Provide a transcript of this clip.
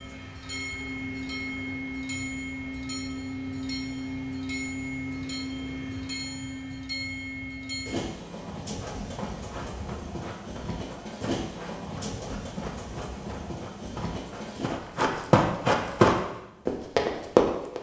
(no speech)